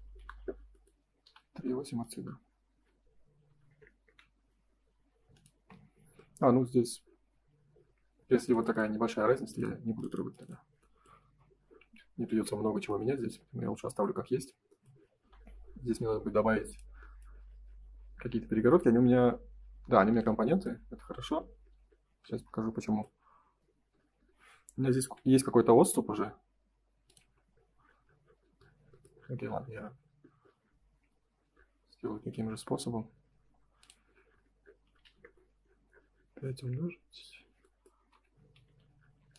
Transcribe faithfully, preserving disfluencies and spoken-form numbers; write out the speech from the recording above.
три восемь отсюда. А, ну здесь, если вот такая небольшая разница, я не буду трогать тогда. Не придется много чего менять здесь, я лучше оставлю как есть. Здесь мне надо будет добавить какие-то перегородки, они у меня, да, они у меня компоненты, это хорошо. Сейчас покажу почему. У меня здесь есть какой-то отступ уже. Окей, ладно, я сделаю таким же способом. пять умножить